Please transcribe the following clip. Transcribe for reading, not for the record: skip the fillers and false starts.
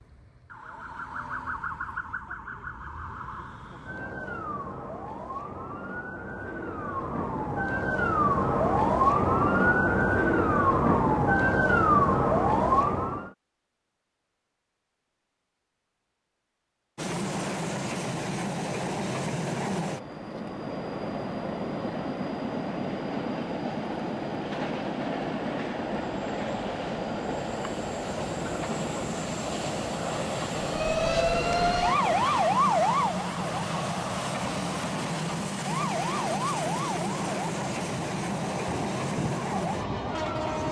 (no speech)